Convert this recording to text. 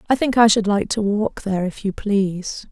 I think I should like to walk there, if you please.